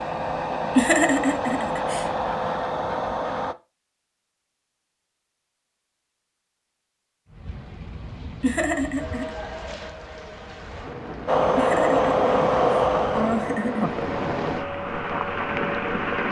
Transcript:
Oh.